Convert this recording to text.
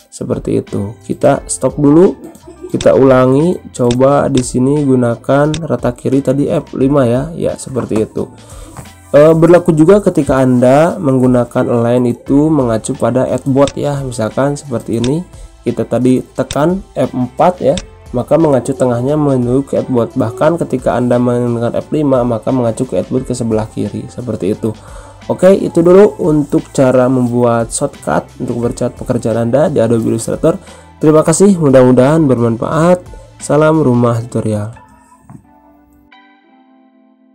seperti itu. Kita stop dulu, kita ulangi, coba di sini gunakan retak kiri tadi F5 ya, seperti itu. Berlaku juga ketika Anda menggunakan align itu mengacu pada Adbot ya, misalkan seperti ini. Kita tadi tekan F4 ya, maka mengacu tengahnya menuju ke Adbot. Bahkan ketika Anda menggunakan F5 maka mengacu ke Adbot ke sebelah kiri, seperti itu. Oke, itu dulu untuk cara membuat shortcut untuk mempercepat pekerjaan Anda di Adobe Illustrator. Terima kasih, mudah-mudahan bermanfaat. Salam rumah tutorial.